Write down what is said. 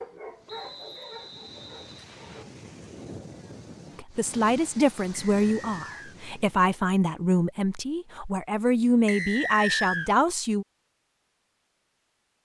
The slightest difference where you are. If I find that room empty, wherever you may be, I shall douse you